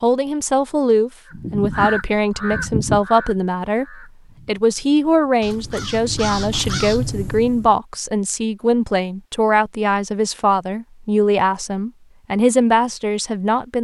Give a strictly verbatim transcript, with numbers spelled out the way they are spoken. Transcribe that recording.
Holding himself aloof, and without appearing to mix himself up in the matter, it was he who arranged that Josiana should go to the Green Box and see Gwynplaine tore out the eyes of his father, Muliassem, and his ambassadors have not been